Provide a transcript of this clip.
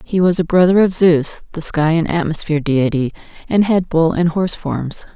He was a brother of Zeus, the sky and atmosphere deity, and had bull and horse forms.